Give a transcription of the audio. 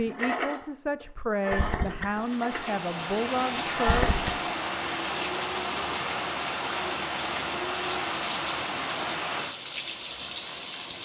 To be equal to such prey, the hound must have a bulldog cur.